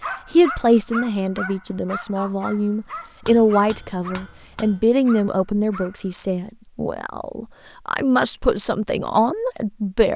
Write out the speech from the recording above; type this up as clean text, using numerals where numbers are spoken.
He had placed in the hand of each of them a small volume in a white cover, and bidding them open their books, he said, "Well, I must put something on that bear